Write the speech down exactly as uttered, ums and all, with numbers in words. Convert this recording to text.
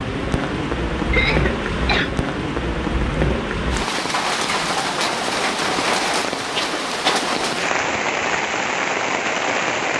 (no speech)